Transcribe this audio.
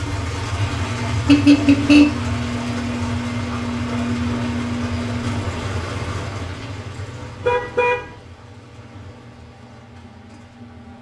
Beep, beep, beep, beep.